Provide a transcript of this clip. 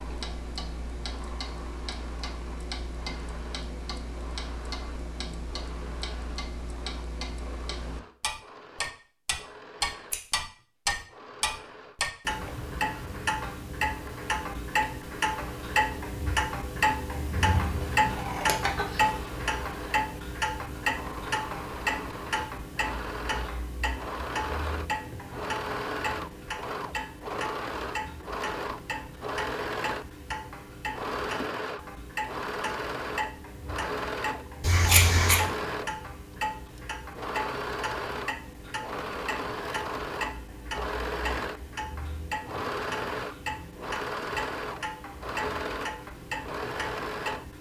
(no speech)